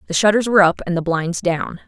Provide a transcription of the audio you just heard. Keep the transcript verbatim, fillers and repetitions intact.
The shutters were up and the blinds down.